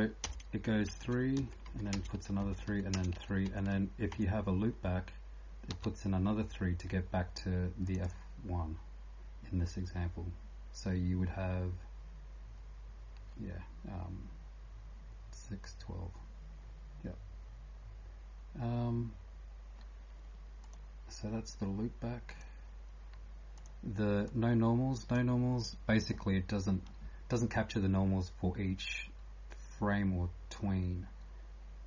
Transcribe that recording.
it goes 3 and then puts another 3 and then 3, and then if you have a loop back, it puts in another 3 to get back to the F1 in this example. So you would have 6, 12. Yep. So that's the loop back. The no normals basically it doesn't capture the normals for each frame or tween.